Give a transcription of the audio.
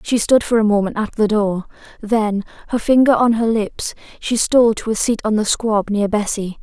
She stood for a moment at the door. Then, her finger on her lips, she stole to a seat on the squab near Bessie.